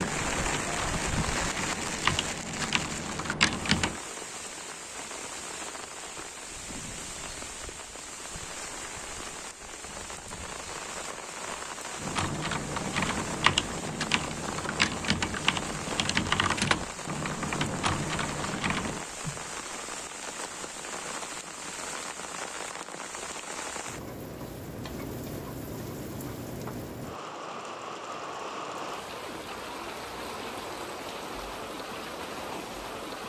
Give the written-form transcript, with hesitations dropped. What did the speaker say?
(no speech)